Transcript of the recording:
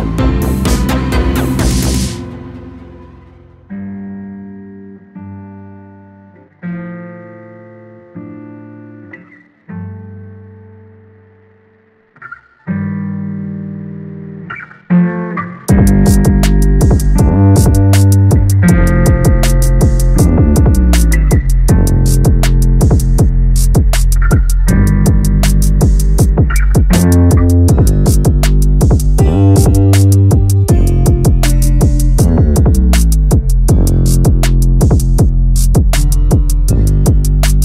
(no speech)